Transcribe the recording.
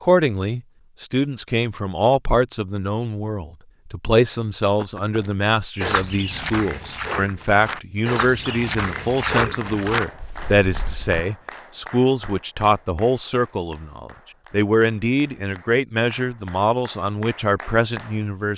Accordingly, students came from all parts of the known world to place themselves under the masters of these schools, or in fact, universities in the full sense of the word, that is to say, schools which taught the whole circle of knowledge. They were indeed, in a great measure, the models on which our present universities